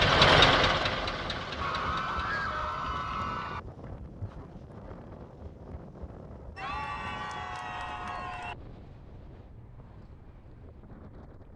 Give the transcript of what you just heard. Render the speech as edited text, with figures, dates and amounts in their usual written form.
(no speech)